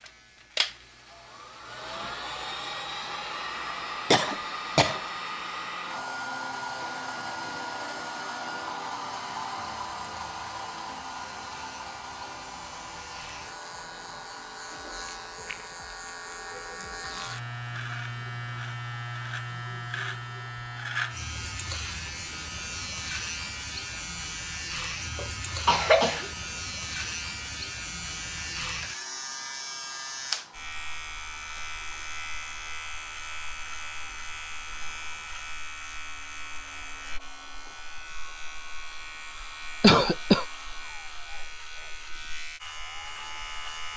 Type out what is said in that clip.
(no speech)